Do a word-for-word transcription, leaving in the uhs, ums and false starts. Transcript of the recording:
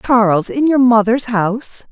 Charles, in your mother's house?